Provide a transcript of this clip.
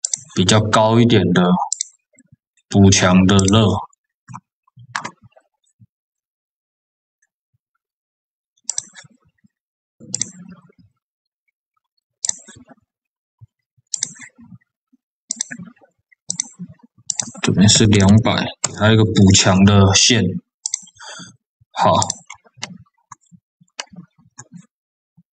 比较高一点的补强的热。这边是200，还有一个补强的线。好。